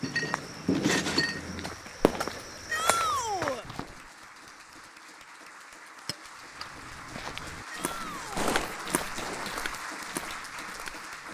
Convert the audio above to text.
(no speech)